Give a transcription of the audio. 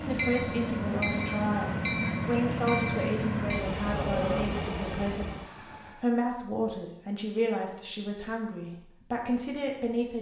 The first interval of the trial, when the soldiers were eating bread and hard-boiled eggs with her presents. Her mouth watered, and she realized she was hungry, but considered it beneath her